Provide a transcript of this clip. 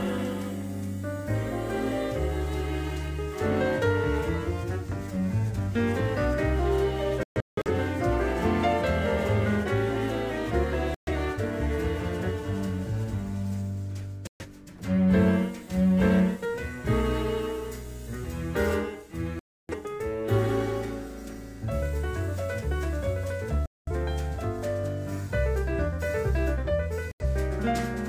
(no speech)